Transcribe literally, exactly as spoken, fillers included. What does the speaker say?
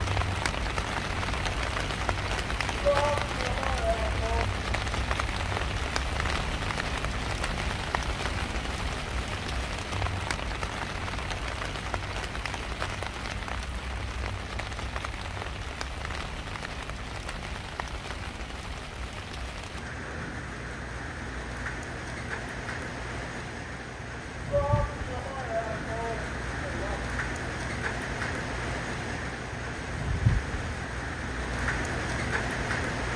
(no speech)